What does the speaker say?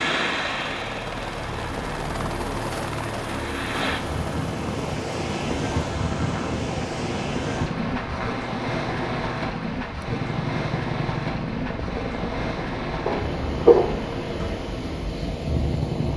(no speech)